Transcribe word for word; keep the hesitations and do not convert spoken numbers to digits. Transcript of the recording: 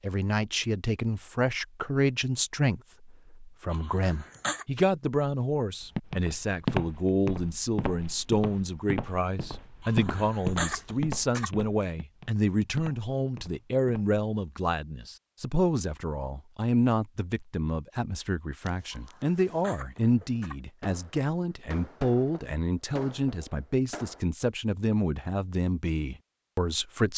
Every night she had taken fresh courage and strength from Grim. He got the brown horse and his sack full of gold and silver and stones of great price. And then Conall and his three sons went away, and they returned home to the Erin realm of gladness. Suppose, after all, I am not the victim of atmospheric refraction, and they are, indeed, as gallant and bold and intelligent as my baseless conception of them would have them be. Or, as Fritz